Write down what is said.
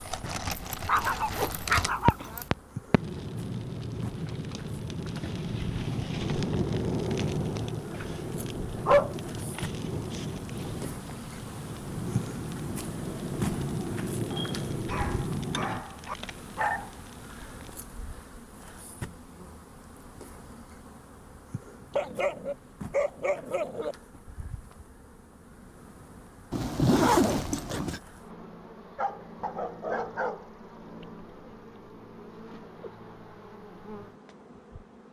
(no speech)